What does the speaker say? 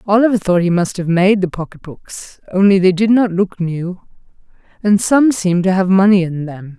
Oliver thought he must have made the pocketbooks, only they did not look new, and some seemed to have money in them.